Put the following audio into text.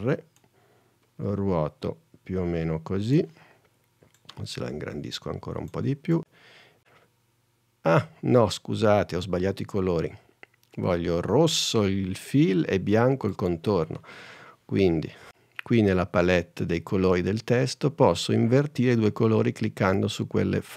lo ruoto più o meno così, se la ingrandisco ancora un po' di più. Ah no, scusate, ho sbagliato i colori, voglio rosso il fill e bianco il contorno, quindi qui nella palette dei colori del testo posso invertire i due colori cliccando su quelle